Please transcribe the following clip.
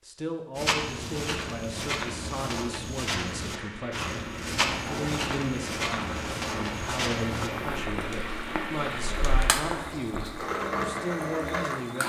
Still all were distinguished by a certain sodden swarthiness of complexion, a great dimness of eye, and pallor and compression of lip, might describe not a few, who still more easily recognized